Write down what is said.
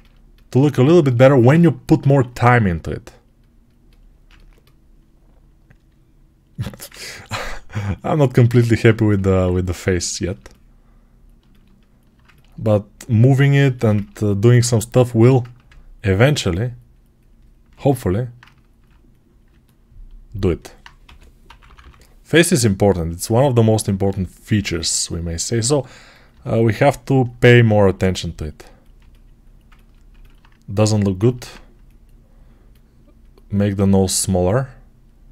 to look a little bit better when you put more time into it. I'm not completely happy with the face yet, but moving it and doing some stuff will eventually, hopefully, do it. Face is important. It's one of the most important features, we may say. So we have to pay more attention to it. Doesn't look good. Make the nose smaller.